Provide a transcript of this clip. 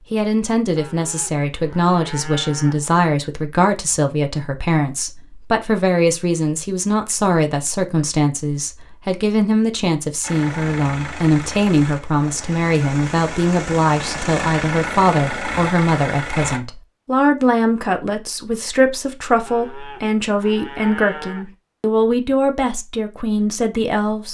He had intended, if necessary, to acknowledge his wishes and desires with regard to Sylvia to her parents, but for various reasons he was not sorry that circumstances had given him the chance of seeing her alone and obtaining her promise to marry him without being obliged to tell either her father or her mother at present. Lard lamb cutlets with strips of truffle, anchovy, and gherkin. "Will we do our best, dear queen," said the elves.